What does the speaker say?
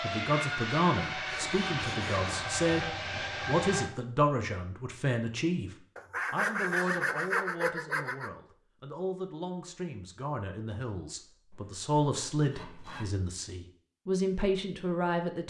of the gods of Pagani, speaking to the gods, said, "What is it that Dorozhand would fain achieve? I am the lord of all the waters in the world, and all the long streams garner in the hills, but the soul of Slid is in the sea." Was impatient to arrive at the